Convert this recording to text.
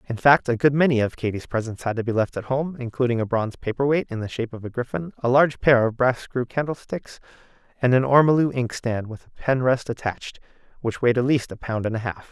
In fact, a good many of Katie's presents had to be left at home, including a bronze paperweight in the shape of a griffin, a large pair of brass screw candlesticks, and an ormolu inkstand with a pen rest attached, which weighed at least 1.5 pounds.